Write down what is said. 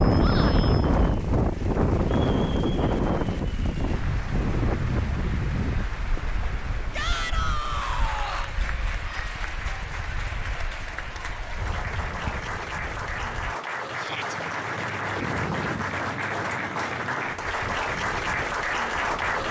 (no speech)